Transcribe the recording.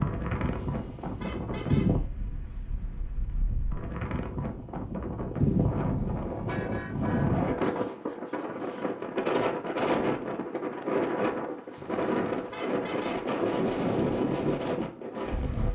(no speech)